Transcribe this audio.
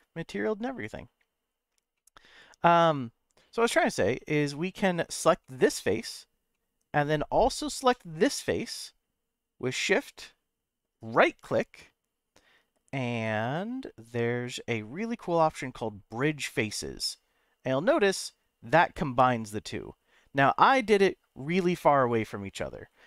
material and everything. So what I was trying to say is we can select this face and then also select this face with Shift, right-click, and there's a really cool option called Bridge Faces. And you'll notice that combines the two. Now, I did it really far away from each other.